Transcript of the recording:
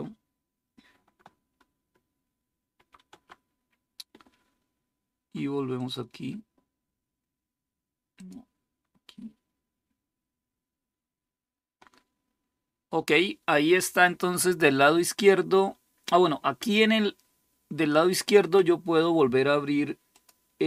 Y volvemos aquí. Ok, ahí está entonces del lado izquierdo. Bueno, aquí del lado izquierdo yo puedo volver a abrir